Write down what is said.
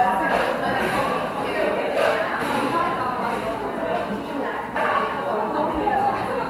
(no speech)